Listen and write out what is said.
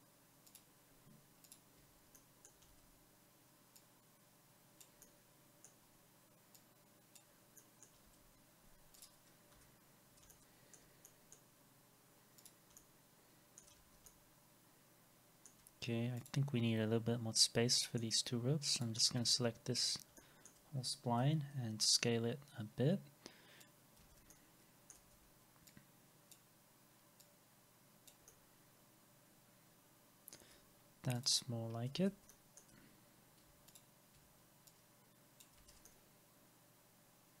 Okay, I think we need a little bit more space for these two ropes. I'm just going to select this whole spline and scale it a bit. That's more like it.